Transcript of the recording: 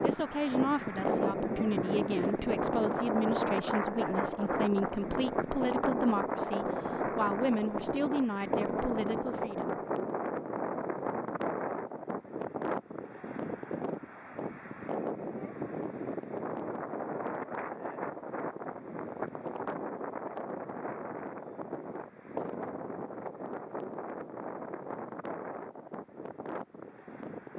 This occasion offered us the opportunity again to expose the administration's weakness in claiming complete political democracy while women were still denied their political freedom.